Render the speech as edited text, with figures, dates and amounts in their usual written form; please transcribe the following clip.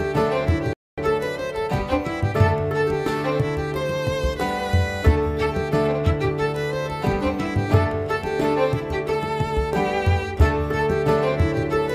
(no speech)